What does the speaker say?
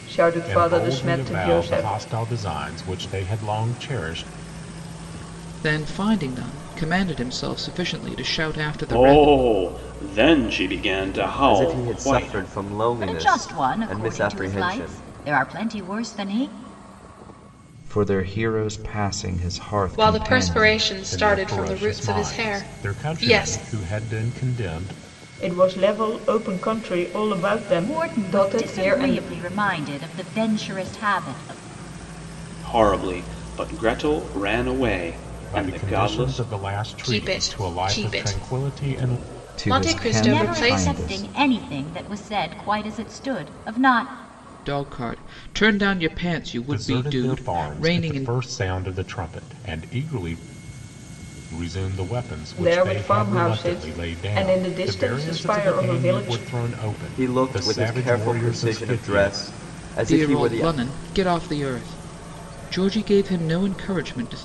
shouted Father De Smet to Khrushchev. The hostile designs which they had long cherished. Then, finding none, commanded himself sufficiently to shout after the rebel. Then she began to howl. As if he had suffered from loneliness and misapprehension. There are plenty worse than he. For their heroes passing his hearth. While the perspiration started from the roots of his hair. Their countrymen who had been condemned. It was level, open country all about them. Morton was disagreeably reminded of the venturous habit of... Horribly, but Gretel ran away. And the godless of the last treaty to a life of tranquility and Monte Cristo replaced accepting anything that was said quite as it stood, of not Dogcart, turn down your pants, you would-be dude, reigning in the first sound of the trumpet, and eagerly resumed the weapons which they had reluctantly laid down. And in the distance the spire of a village were thrown open. He looked with his careful precision of dress, as if he were the... Get off the earth. Georgie gave him no encouragement to